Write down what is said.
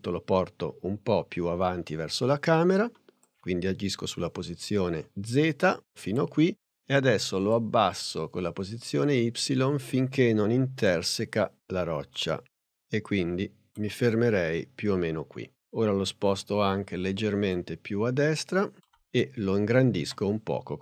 lo porto un po' più avanti verso la camera, quindi agisco sulla posizione Z fino a qui e adesso lo abbasso con la posizione Y finché non interseca la roccia e quindi mi fermerei più o meno qui. Ora lo sposto anche leggermente più a destra e lo ingrandisco un poco.